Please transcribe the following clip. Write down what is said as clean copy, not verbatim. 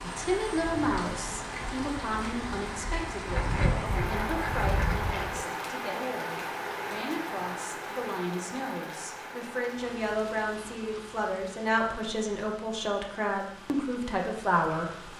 A timid little mouse came upon him unexpectedly, and afraid he haste to get away, ran across the lion's nose. The fringe of yellow-brown seaweed flutters, and out pushes an opal-shelled crab, improved type of flower.